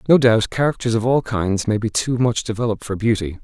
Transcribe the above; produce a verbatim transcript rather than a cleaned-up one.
No doubt, characters of all kinds may be too much developed for beauty,